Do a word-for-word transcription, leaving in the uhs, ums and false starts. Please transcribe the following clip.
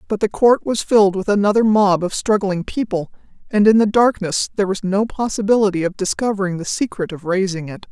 But the court was filled with another mob of struggling people, and in the darkness there was no possibility of discovering the secret of raising it.